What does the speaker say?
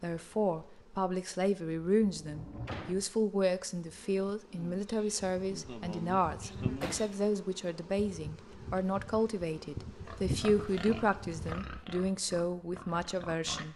Therefore, public slavery ruins them. Useful works in the field, in military service and in arts, except those which are debasing, are not cultivated, the few who do practice them doing so with much aversion.